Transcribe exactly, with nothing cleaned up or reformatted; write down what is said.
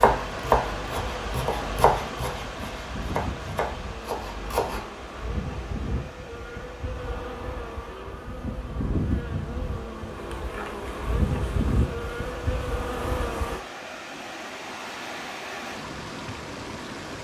(no speech)